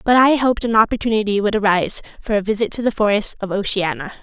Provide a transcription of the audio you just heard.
but I hoped an opportunity would arise for a visit to the forests of Oceania.